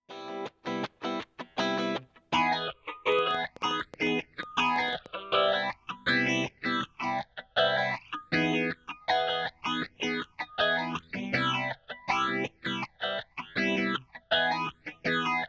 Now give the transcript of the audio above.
(no speech)